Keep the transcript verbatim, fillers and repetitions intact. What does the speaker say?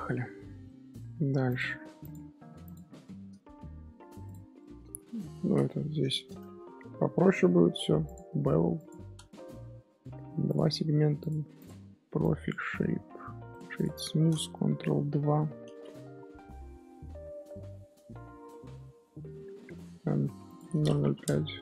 Дальше. Ну, это здесь попроще будет все. Bevel. Два сегмента. Profile Shape. Shade Smooth. контрол два. ноль ноль пять.